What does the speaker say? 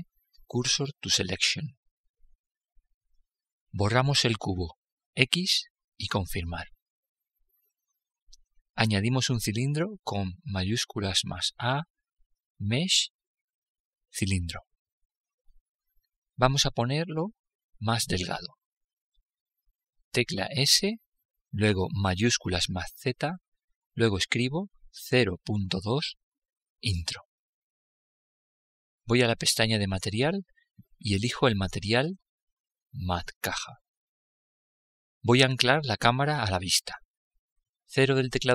Cursor to Selection. Borramos el cubo X y confirmar. Añadimos un cilindro con mayúsculas más A, Mesh, cilindro. Vamos a ponerlo más delgado. Tecla S, luego mayúsculas más Z, luego escribo 0.2 intro. Voy a la pestaña de material y elijo el material Matte Caja. Voy a anclar la cámara a la vista. 0 del teclado